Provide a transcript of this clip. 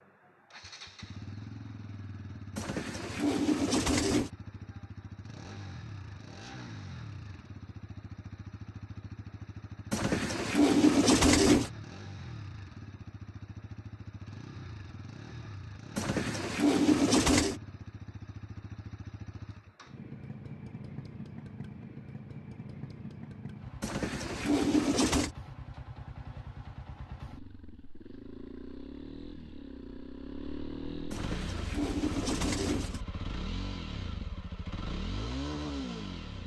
(no speech)